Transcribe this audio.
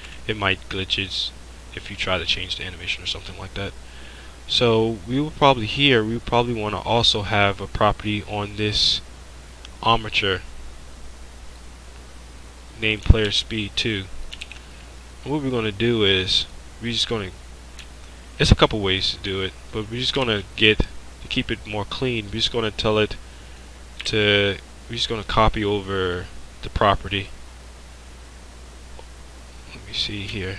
it might glitches if you try to change the animation or something like that. So we will probably want to also have a property on this armature named player speed 2. And what we're going to do is it's a couple ways to do it, but we're just going to keep it more clean. We're just going to tell it we're just going to copy over the property. Let me see here.